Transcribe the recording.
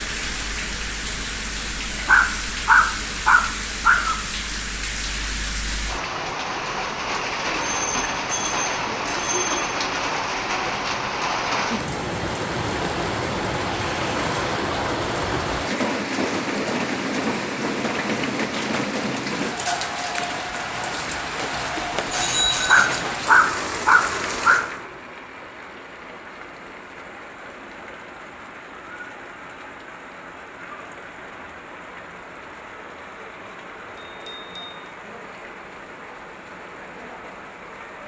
(no speech)